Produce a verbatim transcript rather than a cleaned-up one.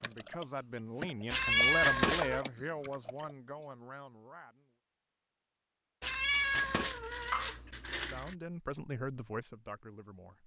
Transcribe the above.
And because I'd been lenient and let him live, here was one going round riding. Found and presently heard the voice of Doctor Livermore.